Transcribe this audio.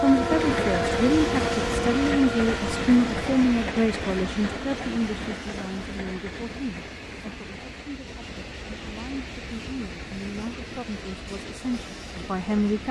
On February 1st, William Patrick studied and drew a scheme of the forming of Grace Coalition to curb the Industry's designs in Rule 14, that the reduction of objects and aligned with the Union in the United Provinces was essential, by Henry